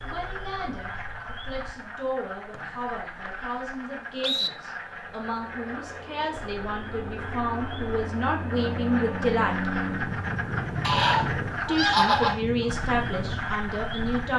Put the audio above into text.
When he landed, the cliffs of Dover were covered by thousands of gazers, among whom scarcely one could be found who was not weeping with delight. Tuition could be re-established under a new